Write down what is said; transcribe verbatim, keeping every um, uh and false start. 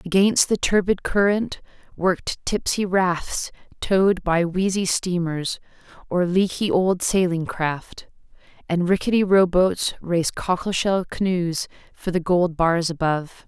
Against the turbid current worked tipsy rafts towed by wheezy steamers or leaky old sailing craft, and rickety rowboats raced cockleshell canoes for the gold bars above.